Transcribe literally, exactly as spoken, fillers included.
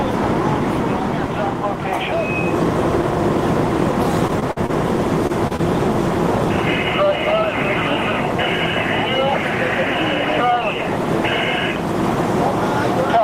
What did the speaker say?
(no speech)